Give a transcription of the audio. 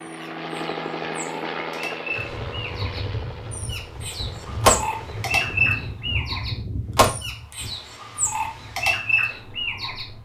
(no speech)